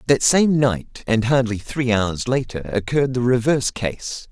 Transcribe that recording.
That same night, and hardly 3 hours later, occurred the reverse case.